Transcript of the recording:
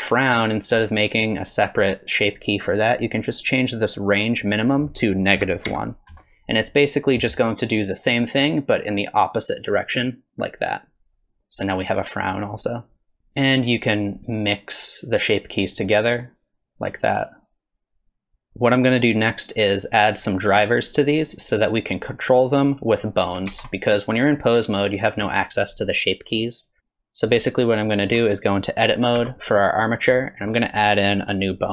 frown, instead of making a separate shape key for that, you can just change this range minimum to -1. And it's basically just going to do the same thing, but in the opposite direction, like that. So now we have a frown also. And you can mix the shape keys together like that. What I'm going to do next is add some drivers to these so that we can control them with bones, because when you're in pose mode, you have no access to the shape keys. So basically what I'm going to do is go into edit mode for our armature, and I'm going to add in a new bone.